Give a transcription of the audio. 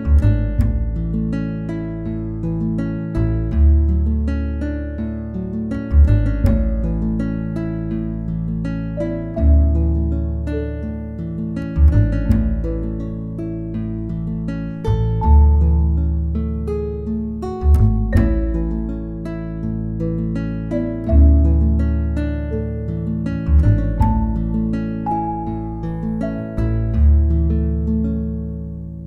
(no speech)